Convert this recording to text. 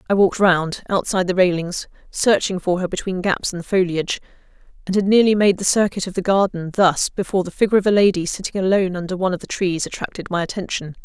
I walked round, outside the railings, searching for her between gaps in the foliage, and had nearly made the circuit of the garden thus before the figure of a lady sitting alone under one of the trees attracted my attention.